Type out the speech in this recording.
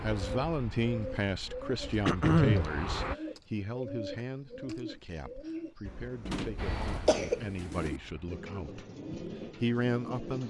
As Valentin passed Christian the tailor's, he held his hand to his cap, prepared to take it off if anybody should look out. He ran up and